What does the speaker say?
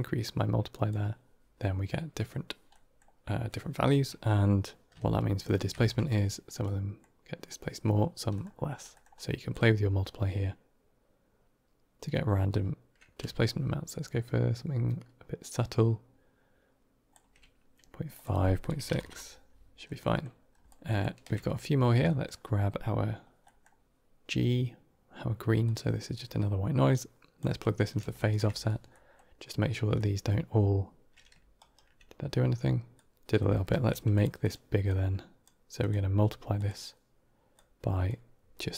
increase my multiply there, then we get different values, and what that means for the displacement is some of them get displaced more, some less. So you can play with your multiply here to get random displacement amounts. Let's go for something a bit subtle. 0.5, 0.6 should be fine. We've got a few more here. Let's grab our G, our green. So this is just another white noise. Let's plug this into the phase offset just to make sure that these don't all... Did that do anything? Did a little bit. Let's make this bigger then. So we're going to multiply this by just